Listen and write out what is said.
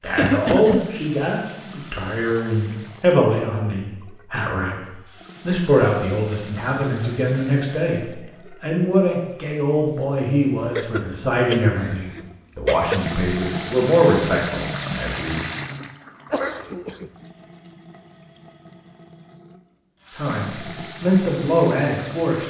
That's all she got? Retiring heavily on the hat rack. This brought out the oldest inhabitants again the next day. And what a gay old boy he was for deciding everything. The washing papers were more respectful, as usual. Time. Length of blow, attic, floor,